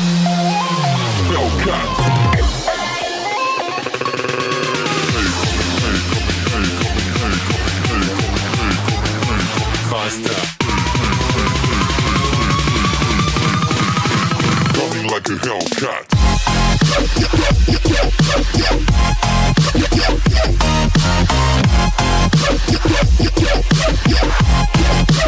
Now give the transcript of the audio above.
Coming like a Hellcat.